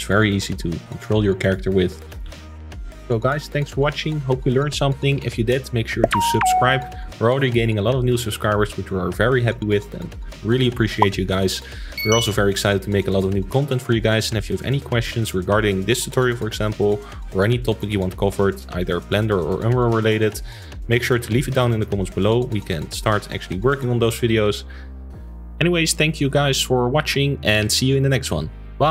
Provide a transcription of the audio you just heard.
It's very easy to control your character with. So guys, thanks for watching. Hope you learned something. If you did, make sure to subscribe. We're already gaining a lot of new subscribers, which we are very happy with, and really appreciate you guys. We're also very excited to make a lot of new content for you guys. And if you have any questions regarding this tutorial, for example, or any topic you want covered, either Blender or Unreal related, make sure to leave it down in the comments below. We can start actually working on those videos. Anyways, thank you guys for watching and see you in the next one.